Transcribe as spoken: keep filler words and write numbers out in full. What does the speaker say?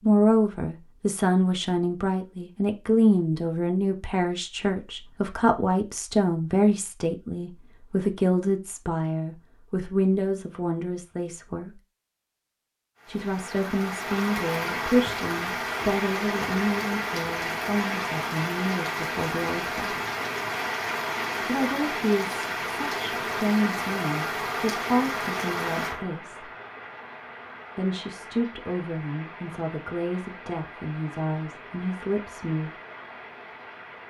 Moreover, the sun was shining brightly, and it gleamed over a new parish church of cut white stone, very stately, with a gilded spire, with windows of wondrous lacework. She thrust open the swing door, pushed in, bent over the uneven floor, and flung herself on her knees before the altar. But although he is such a strange man, his heart was in the right place. Then she stooped over him and saw the glaze of death in his eyes, and his lips moved.